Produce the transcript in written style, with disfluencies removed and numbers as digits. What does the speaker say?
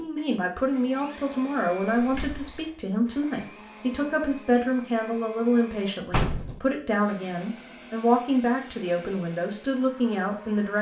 do you mean by putting me off till to morrow, when I wanted to speak to him to night?" He took up his bedroom candle a little impatiently, put it down again, and walking back to the open window, stood looking out in the direction